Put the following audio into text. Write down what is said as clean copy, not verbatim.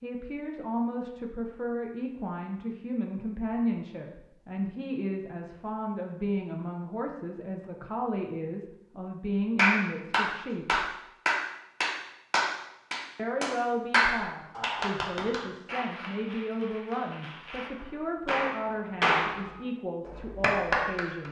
He appears almost to prefer equine to human companionship, and he is as fond of being among horses as the collie is of being in the midst of sheep. Very well be packed, his delicious scent may be overrun, but the purebred Otterhound is equal to all occasions.